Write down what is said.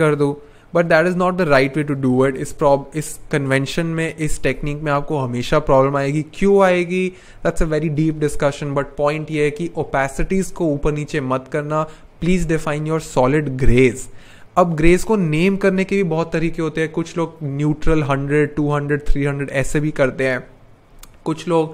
कर दो, but that is not the right way to do it. इस convention में, इस टेक्निक में आपको हमेशा प्रॉब्लम आएगी। क्यों आएगी, that's a very deep discussion, but point ये है कि ओपेसिटीज़ को ऊपर नीचे मत करना। Please define your solid graze. अब ग्रेज को नेम करने के भी बहुत तरीके होते हैं। कुछ लोग न्यूट्रल 100, 200, 300 ऐसे भी करते हैं। कुछ लोग